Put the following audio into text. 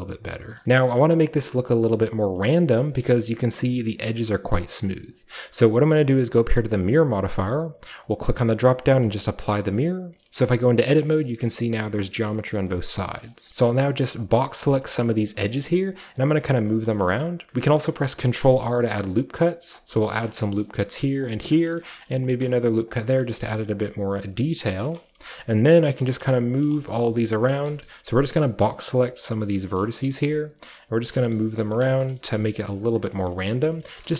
little bit better. Now I want to make this look a little bit more random because you can see the edges are quite smooth. So what I'm going to do is go up here to the mirror modifier. We'll click on the drop down and just apply the mirror. So if I go into edit mode, you can see now there's geometry on both sides. So I'll now just box select some of these edges here, and I'm going to kind of move them around. We can also press Ctrl-R to add loop cuts. So we'll add some loop cuts here, and maybe another loop cut there just to add it a bit more detail. And then I can just kind of move all these around. So we're just going to box select some of these vertices here. And we're just going to move them around to make it a little bit more random, just